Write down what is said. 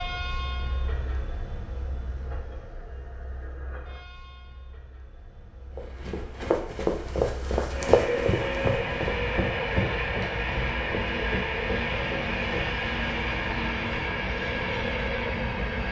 (no speech)